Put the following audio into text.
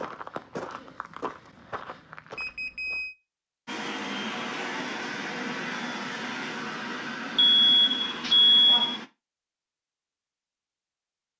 (no speech)